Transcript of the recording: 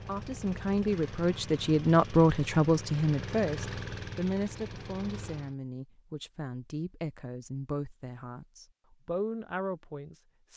After some kindly reproach that she had not brought her troubles to him at first, the minister performed a ceremony which found deep echoes in both their hearts. Bone arrow points